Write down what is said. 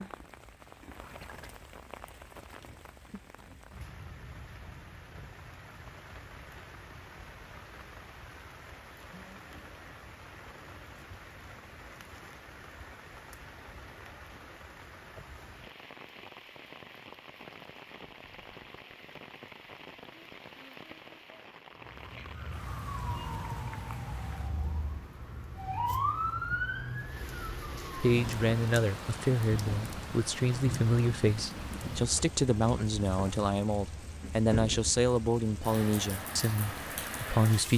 Paige ran another, a fair-haired boy, with strangely familiar face. Shall stick to the mountains now until I am old, and then I shall sail a boat in Polynesia. Said one, upon whose feet